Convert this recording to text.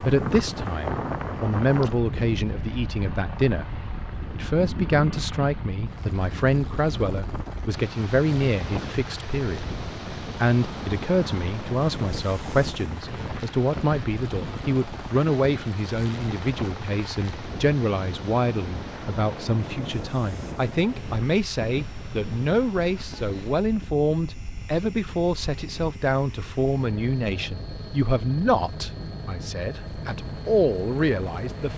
But at this time, on the memorable occasion of the eating of that dinner, it first began to strike me that my friend Crasweller was getting very near his Fixed Period, and it occurred to me to ask myself questions as to what might be the door. He would run away from his own individual case and generalize widely about some future time. I think I may say that no race so well informed ever before set itself down to form a new nation. You have not, I said, at all realized the